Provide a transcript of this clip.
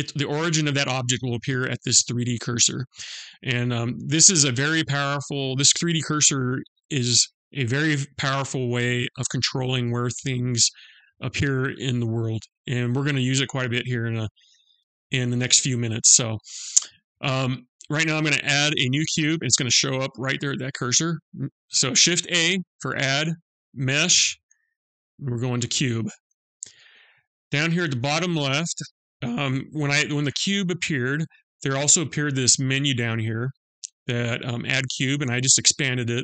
the origin of that object will appear at this 3D cursor. And this is a very powerful, this 3D cursor is a very powerful way of controlling where things appear in the world. And we're going to use it quite a bit here in the next few minutes. So right now I'm going to add a new cube. It's going to show up right there at that cursor. So Shift A for add, mesh, and we're going to cube. Down here at the bottom left, when the cube appeared, there also appeared this menu down here that add cube, and I just expanded it